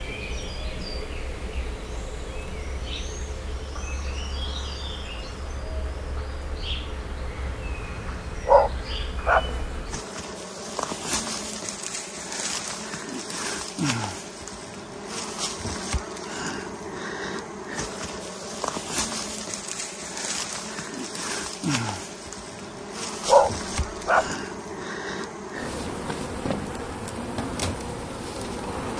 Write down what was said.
(no speech)